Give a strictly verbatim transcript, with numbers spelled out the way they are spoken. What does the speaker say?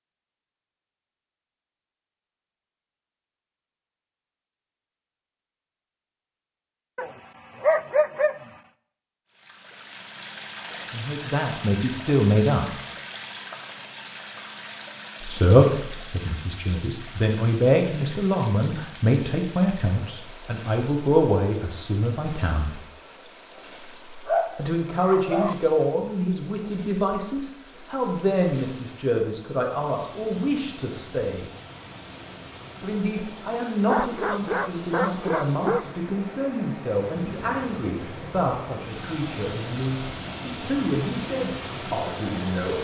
Would that make it still made up? Sir, said Missus Jervis, then I beg Mister Longman may take my accounts, and I will go away as soon as I can. And to encourage him to go on in his wicked devices? How then, Missus Jervis, could I ask or wish to stay? For indeed I am not inconsequent enough for my master to concern himself and be angry about such a creature as me. Too, when he said, I didn't know